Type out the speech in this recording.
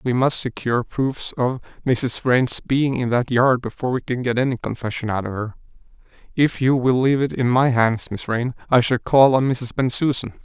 We must secure proofs of Mrs. Vrain's being in that yard before we can get any confession out of her. If you will leave it in my hands, Miss Vrain, I shall call on Mrs. Bensusan.